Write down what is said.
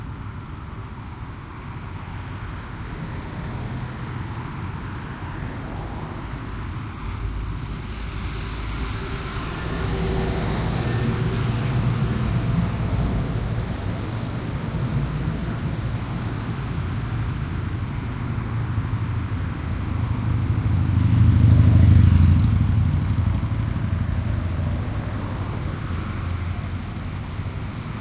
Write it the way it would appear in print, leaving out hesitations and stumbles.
(no speech)